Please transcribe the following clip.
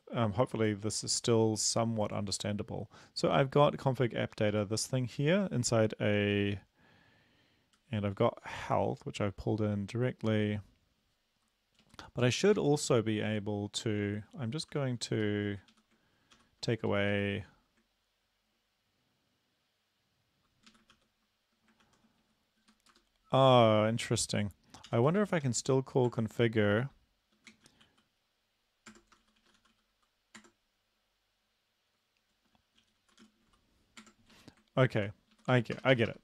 Hopefully this is still somewhat understandable. So I've got config app data, this thing here inside and I've got health, which I've pulled in directly. But I should also be able to, I'm just going to take away oh, interesting. I wonder if I can still call configure. Okay, I get it.